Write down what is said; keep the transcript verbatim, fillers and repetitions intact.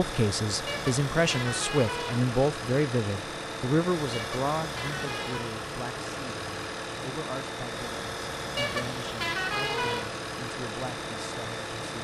In both cases, his impression was swift and in both very vivid. The river was a broad, wrinkled, glittering black sea, overarched by billows, and vanishing out into a blackness starry to see.